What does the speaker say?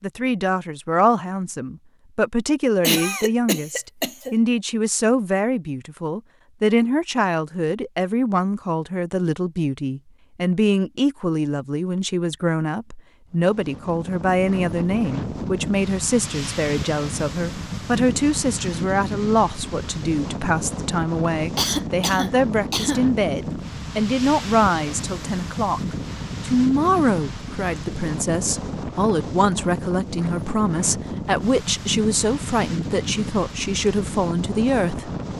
The 3 daughters were all handsome, but particularly the youngest. Indeed, she was so very beautiful that in her childhood every one called her the Little Beauty, and being equally lovely when she was grown up, nobody called her by any other name, which made her sisters very jealous of her. But her 2 sisters were at a loss what to do to pass the time away. They had their breakfast in bed, and did not rise till 10 o'clock. "Tomorrow!" cried the princess, all at once recollecting her promise, at which she was so frightened that she thought she should have fallen to the earth.